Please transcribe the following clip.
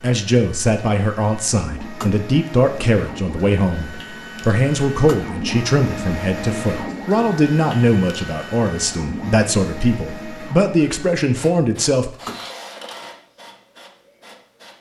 As Jo sat by her aunt's side in the deep dark carriage on the way home, her hands were cold and she trembled from head to foot. Ronald did not know much about artists and that sort of people, but the expression formed itself